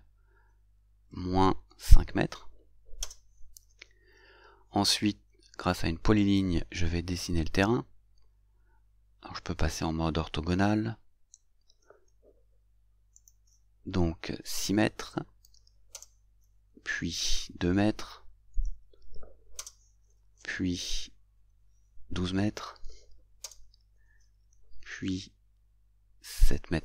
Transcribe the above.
moins 5 mètres. Ensuite, grâce à une polyligne, je vais dessiner le terrain. Alors, je peux passer en mode orthogonal. Donc 6 mètres, puis 2 mètres, puis 12 mètres, puis 7 mètres.